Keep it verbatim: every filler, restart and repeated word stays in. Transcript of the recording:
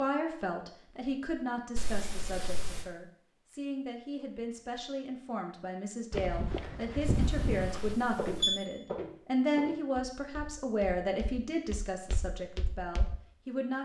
Squire felt that he could not discuss the subject with her, seeing that he had been specially informed by Missus Dale that his interference would not be permitted, and then he was perhaps aware that if he did discuss the subject with Belle, he would not